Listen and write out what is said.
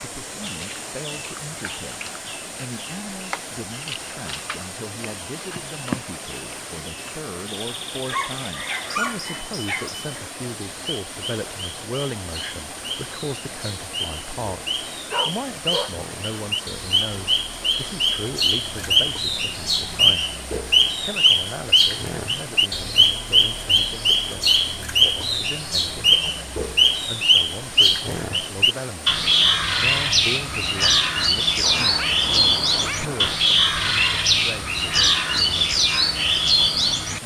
The performance failed to interest him, and the analyst diminished fast until he had visited the monkey cage for the 3rd or 4th time. One would suppose that centrifugal force developed in the swirling motion would cause the cone to fly apart. And why it does not, no one certainly knows. This is true at least for the basis for physical science. Chemical analysis has never been able to experience anything but gas or oxygen, anything but oxygen, and so on through the whole catalogue of elements. Gas, beings of light, and liquid energy, fluids,